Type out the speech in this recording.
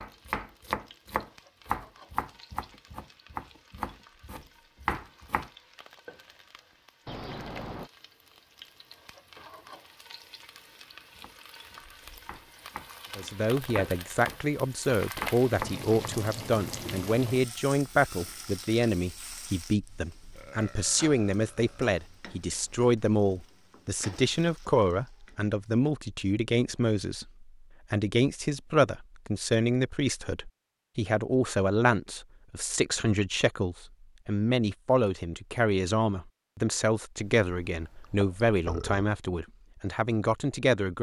As though he had exactly observed all that he ought to have done, and when he had joined battle with the enemy, he beat them, and pursuing them as they fled, he destroyed them all. The sedition of Korah and of the multitude against Moses, and against his brother concerning the priesthood. He had also a lance of 600 shekels, and many followed him to carry his armour, themselves together again no very long time afterward, and having gotten together a great